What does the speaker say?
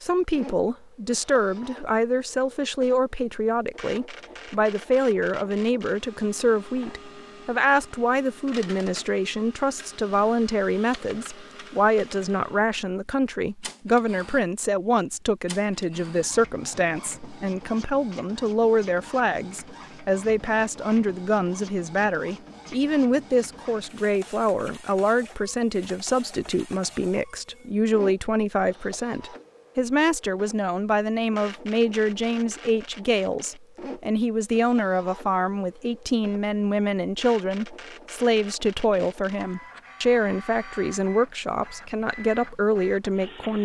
Some people, disturbed, either selfishly or patriotically, by the failure of a neighbor to conserve wheat, have asked why the Food Administration trusts to voluntary methods, why it does not ration the country. Governor Prince at once took advantage of this circumstance and compelled them to lower their flags as they passed under the guns of his battery. Even with this coarse gray flour, a large percentage of substitute must be mixed, usually 25%. His master was known by the name of Major James H. Gales, and he was the owner of a farm with 18 men, women, and children, slaves to toil for him. Share in factories and workshops cannot get up earlier to make corn